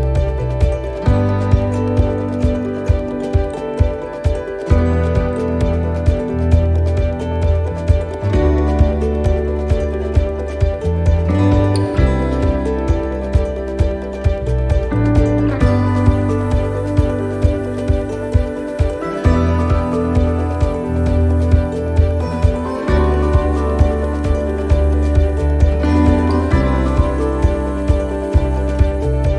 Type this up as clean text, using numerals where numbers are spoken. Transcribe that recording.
(no speech)